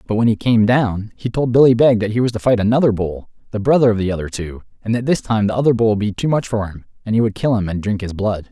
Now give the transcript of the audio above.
But when he came down, he told Billy Beg that he was to fight another bull, the brother of the other two, and that this time the other bull would be too much for him, and he would kill him and drink his blood.